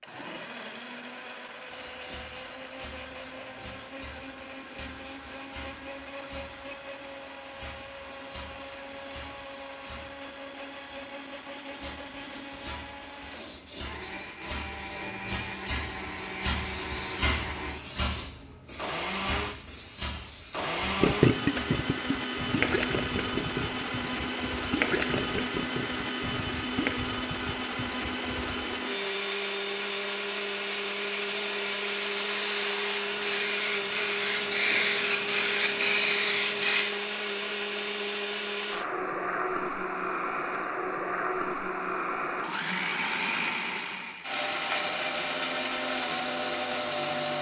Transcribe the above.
(no speech)